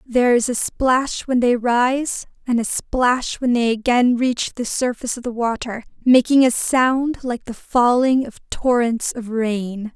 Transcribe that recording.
There is a splash when they rise, and a splash when they again reach the surface of the water, making a sound like the falling of torrents of rain.